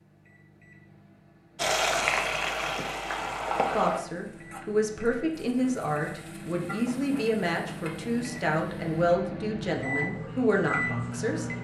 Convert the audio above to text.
Klopser, who was perfect in his art, would easily be a match for two stout and well-to-do gentlemen who were not boxers.